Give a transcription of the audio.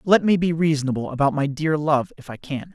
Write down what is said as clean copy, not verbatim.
Let me be reasonable about my dear love if I can.